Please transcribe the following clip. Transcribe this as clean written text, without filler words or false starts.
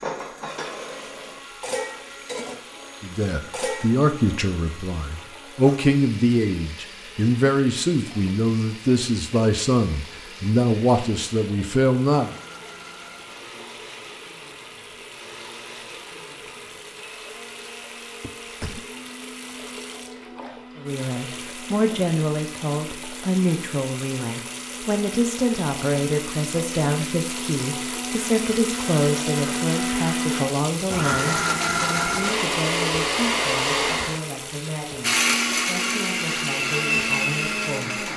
Then the architect replied, O king of the age, in very sooth we know that this is thy son, and thou wottest that we fail not. Relay, more generally called a neutral relay. When the distant operator presses down his key, the circuit is closed and the current passes along the line through the generally two coils of the electromagnet. That's the advertising in element 4.